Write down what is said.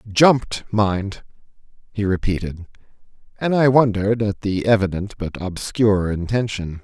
"Jumped, mind," he repeated, and I wondered at the evident but obscure intention.